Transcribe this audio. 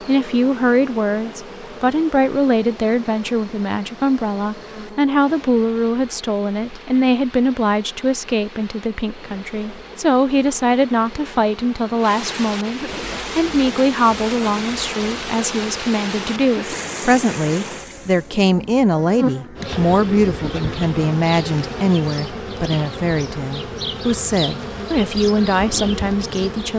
In a few hurried words, Button-Bright related their adventure with the magic umbrella, and how the Boolooroo had stolen it, and they had been obliged to escape into the Pink Country. So he decided not to fight until the last moment, and meekly hobbled along the street as he was commanded to do. Presently there came in a lady, more beautiful than can be imagined anywhere but in a fairy tale, who said, "If you and I sometimes gave each